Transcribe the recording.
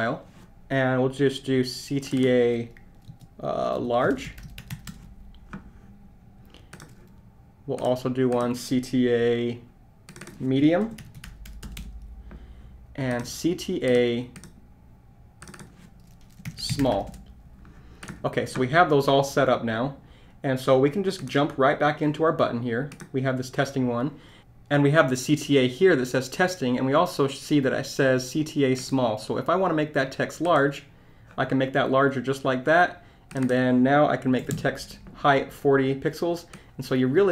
and we'll just do CTA large. We'll also do one CTA medium and CTA small. Okay, so we have those all set up now, and so we can just jump right back into our button here. We have this testing one, and we have the CTA here that says testing, and we also see that it says CTA small. So if I want to make that text large, I can make that larger just like that, and then now I can make the text height 40 pixels, and so you really